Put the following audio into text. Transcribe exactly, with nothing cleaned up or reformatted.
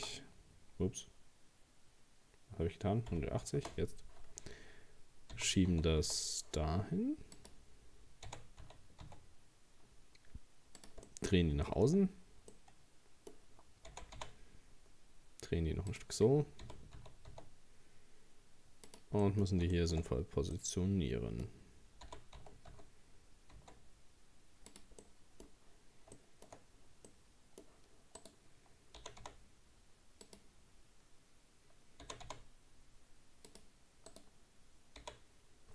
Ups. Was habe ich getan? hundertachtzig. Jetzt schieben das dahin. Drehen die nach außen. Drehen die noch ein Stück so. Und müssen die hier sinnvoll positionieren.